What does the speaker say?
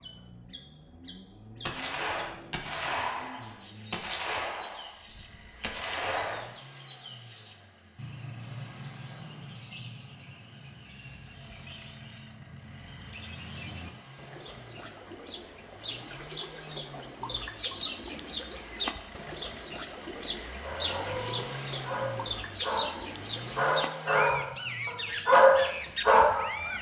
(no speech)